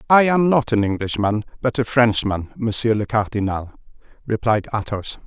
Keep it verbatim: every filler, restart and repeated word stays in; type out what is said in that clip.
"I am not an Englishman, but a Frenchman, Monsieur le Cardinal," replied Athos.